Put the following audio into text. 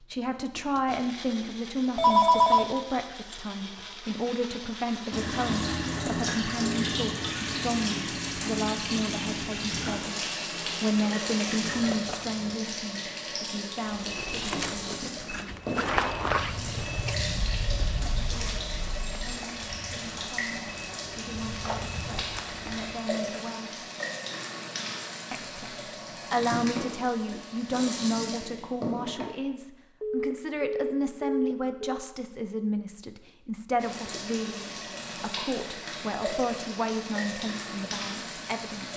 She had to try and think of little nothings to say all breakfast time in order to prevent the recurrence of her companion's thoughts of Strongman for the last meal they had taken together, when there had been a continued strained eating as Miss Dowler stood in the kitchen. And let them eat away. Hector, allow me to tell you, you don't know what a court-martial is, and consider it as an assembly where justice is administered instead of what it really is, a court where authority weighs 9 tenths in the balance, evidence